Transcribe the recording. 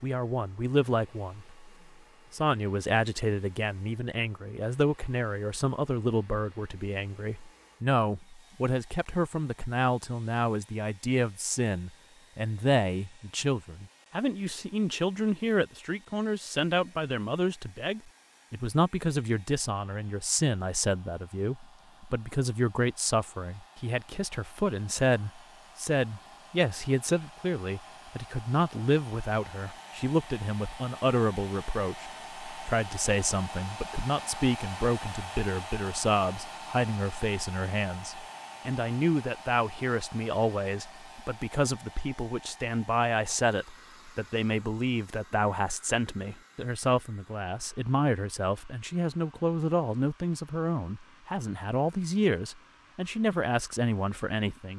We are one. We live like one. Sonia was agitated again and even angry, as though a canary or some other little bird were to be angry. No, what has kept her from the canal till now is the idea of sin, and they, the children. Haven't you seen children here at the street corners sent out by their mothers to beg? It was not because of your dishonor and your sin I said that of you, but because of your great suffering. He had kissed her foot and said, yes, he had said it clearly, that he could not live without her. She looked at him with unutterable reproach, tried to say something, but could not speak and broke into bitter, bitter sobs, hiding her face in her hands. And I knew that thou hearest me always, but because of the people which stand by I said it, that they may believe that thou hast sent me. Herself in the glass, admired herself, and she has no clothes at all, no things of her own, hasn't had all these years, and she never asks anyone for anything.